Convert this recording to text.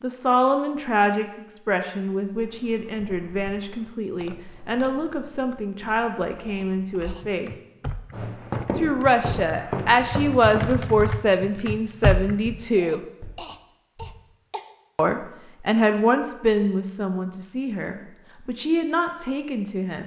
The solemn and tragic expression with which he had entered vanished completely, and a look of something childlike came into his face. To Russia as she was before 1772, and had once been with some one to see her, but she had not taken to him.